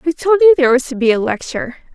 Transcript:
I told you there was to be a lecture.